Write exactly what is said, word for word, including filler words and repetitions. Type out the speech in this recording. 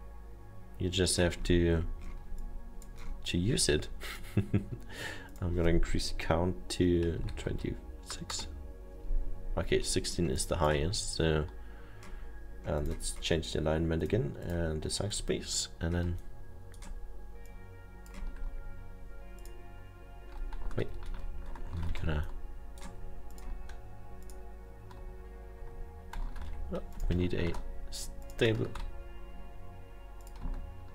You just have to to use it. I'm gonna increase the count to twenty-six. Okay, sixteen is the highest, so and let's change the alignment again and design space, and then wait, I'm gonna oh, we need a stable